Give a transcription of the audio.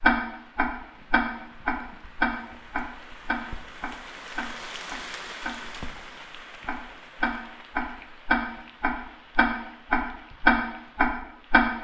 (no speech)